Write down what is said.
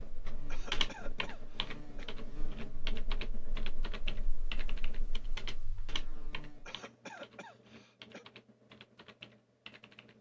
(no speech)